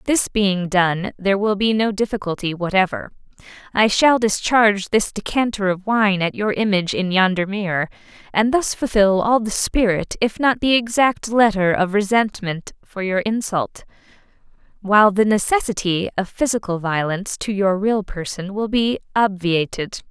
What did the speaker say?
This being done, there will be no difficulty whatever. I shall discharge this decanter of wine at your image in yonder mirror, and thus fulfill all the spirit, if not the exact letter, of resentment for your insult, while the necessity of physical violence to your real person will be obviated.